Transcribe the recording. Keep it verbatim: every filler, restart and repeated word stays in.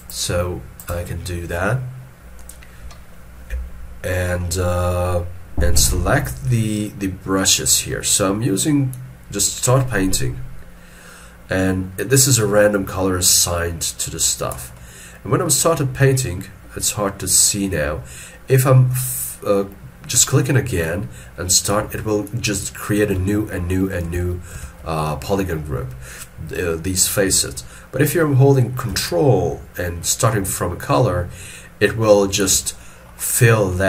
So I can do that, and uh, and select the the brushes here. So I'm using, just start painting, and this is a random color assigned to the stuff. And when I'm started painting, it's hard to see now. If I'm f uh, just clicking again and start, it will just create a new and new and new uh, polygon group, uh, these faces. But if you're holding Control and starting from a color, it will just fill that